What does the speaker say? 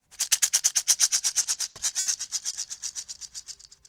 (no speech)